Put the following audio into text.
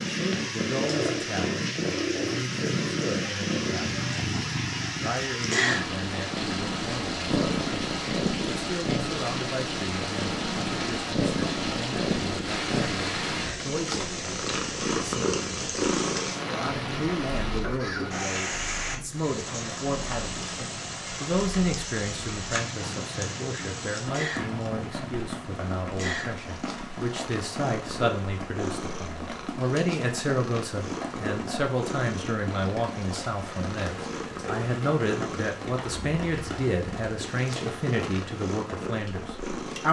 The goal is established. Future is good in an Italian. Prior in the format but still be surrounded by trees and distance out of new land the world would wave and smote upon the four pedals. For those inexperienced in the practice of such worship, there might be more excuse for the now old impression, which this sight suddenly produced upon me. Already at Saragossa, and several times during my walking south from thence, I had noted that what the Spaniards did had a strange affinity to the work of Flanders.